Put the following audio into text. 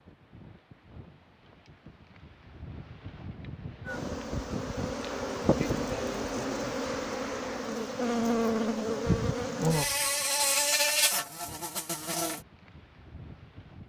(no speech)